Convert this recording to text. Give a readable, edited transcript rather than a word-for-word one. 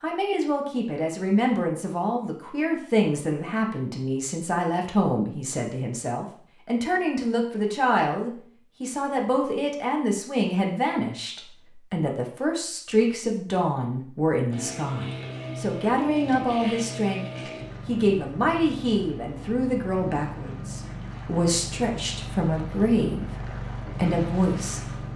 I may as well keep it as a remembrance of all the queer things that have happened to me since I left home, he said to himself, and turning to look for the child, he saw that both it and the swing had vanished, and that the first streaks of dawn were in the sky. So gathering up all his strength, he gave a mighty heave and threw the girl backwards, who was stretched from her grave, and a voice